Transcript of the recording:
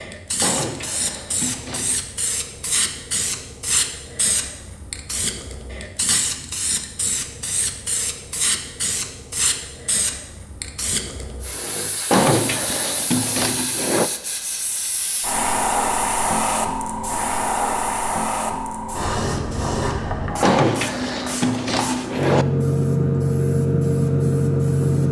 (no speech)